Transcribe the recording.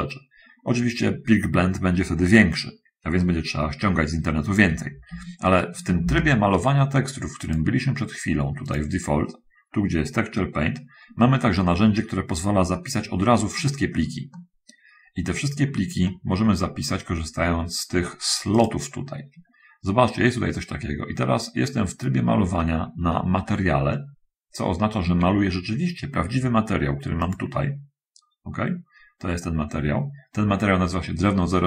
rzeczy. Oczywiście peak blend będzie wtedy większy, a więc będzie trzeba ściągać z internetu więcej. Ale w tym trybie malowania tekstur, w którym byliśmy przed chwilą, tutaj w default, tu gdzie jest Texture Paint, mamy także narzędzie, które pozwala zapisać od razu wszystkie pliki. I te wszystkie pliki możemy zapisać korzystając z tych slotów tutaj. Zobaczcie, jest tutaj coś takiego. I teraz jestem w trybie malowania na materiale, co oznacza, że maluję rzeczywiście prawdziwy materiał, który mam tutaj. OK? To jest ten materiał. Ten materiał nazywa się drewno